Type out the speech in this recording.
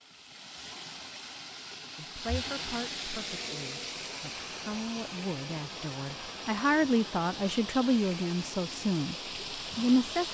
play her part perfectly, but come what would afterward. I hardly thought I should trouble you again so soon. The necessity